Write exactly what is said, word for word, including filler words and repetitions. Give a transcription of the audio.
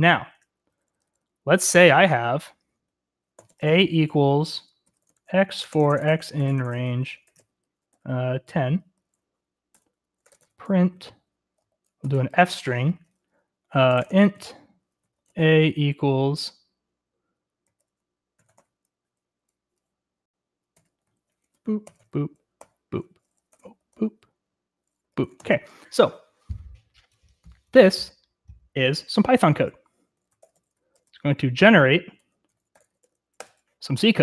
Now, let's say I have A equals X for X in range uh, ten. Print, we'll do an F string, uh, int A equals boop, boop, boop, boop, boop, boop. Okay, so this is some Python code. It's going to generate some C code.